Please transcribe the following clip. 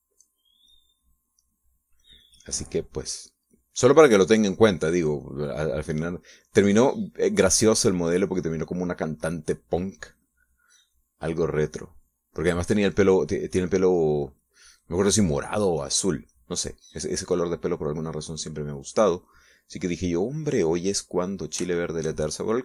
Así que pues, solo para que lo tengan en cuenta, digo, al final terminó gracioso el modelo porque terminó como una cantante punk, algo retro, porque además tiene el pelo, no me acuerdo si morado o azul, no sé, ese color de pelo por alguna razón siempre me ha gustado, así que dije yo, hombre, hoy es cuando Chile Verde le da sabor al